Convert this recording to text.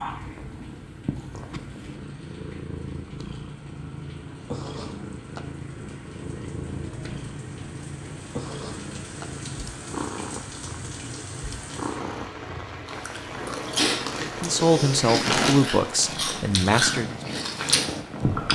He sold himself blue books and mastered